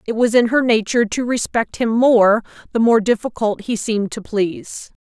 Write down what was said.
It was in her nature to respect him more, the more difficult he seemed to please.